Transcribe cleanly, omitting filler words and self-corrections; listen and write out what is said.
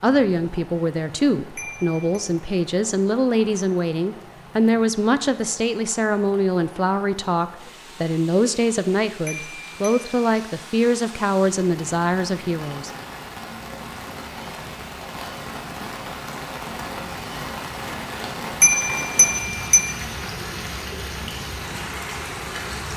Other young people were there too, nobles and pages and little ladies in waiting, and there was much of the stately ceremonial and flowery talk that in those days of knighthood clothed alike the fears of cowards and the desires of heroes.